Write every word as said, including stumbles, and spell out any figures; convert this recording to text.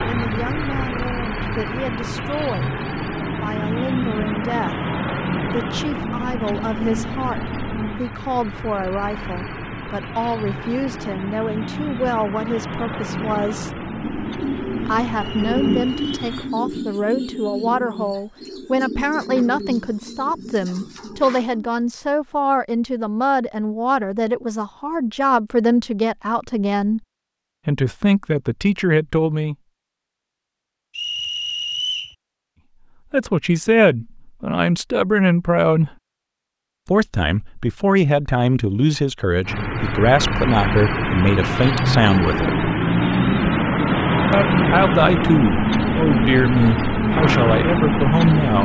and the young man learned that he had destroyed, by a lingering death, the chief idol of his heart. He called for a rifle, but all refused him, knowing too well what his purpose was. I have known them to take off the road to a waterhole, when apparently nothing could stop them, till they had gone so far into the mud and water that it was a hard job for them to get out again. And to think that the teacher had told me. That's what she said, but I'm stubborn and proud. Fourth time, before he had time to lose his courage, he grasped the knocker and made a faint sound with it. But I'll die too. Oh dear me, how shall I ever go home now?